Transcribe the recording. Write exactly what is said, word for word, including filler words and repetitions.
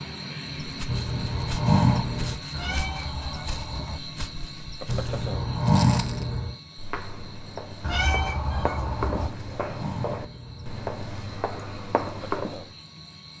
(no speech)